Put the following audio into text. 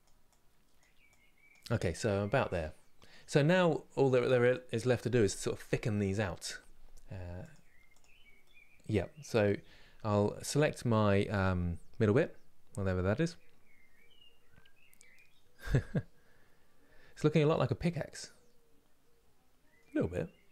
Okay, so about there. So now all there is left to do is sort of thicken these out. Yeah, so I'll select my middle bit, whatever that is. It's looking a lot like a pickaxe. A little bit.